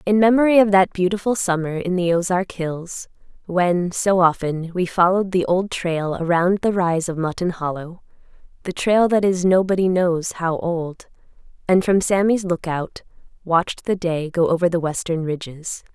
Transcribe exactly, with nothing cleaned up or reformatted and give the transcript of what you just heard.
In memory of that beautiful summer in the Ozark Hills, when, so often, we followed the old trail around the rise of Mutton Hollow, the trail that is nobody knows how old, and from Sammy's lookout, watched the day go over the western ridges.